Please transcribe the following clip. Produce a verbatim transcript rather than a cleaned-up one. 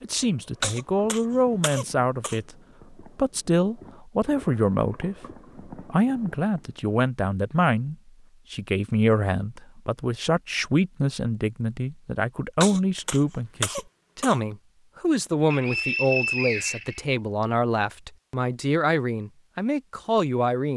It seems to take all the romance out of it. But still, whatever your motive, I am glad that you went down that mine." She gave me her hand, but with such sweetness and dignity that I could only stoop and kiss it. "Tell me, who is the woman with the old lace at the table on our left?" "My dear Irene, I may call you Irene.